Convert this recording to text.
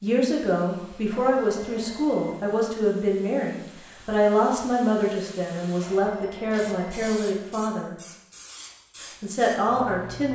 Years ago, before I was through school, I was to have been married, but I lost my mother just then, and was left the care of my paralytic father, and set all our tin